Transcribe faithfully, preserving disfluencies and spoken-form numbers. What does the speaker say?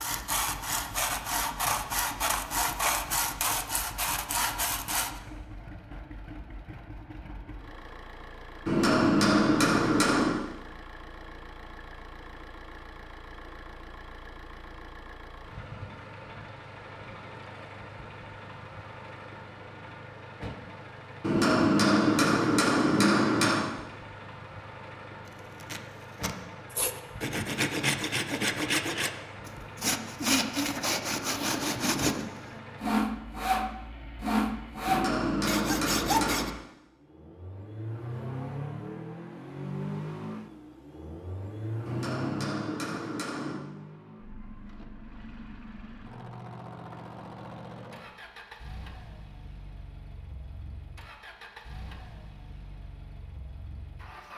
(no speech)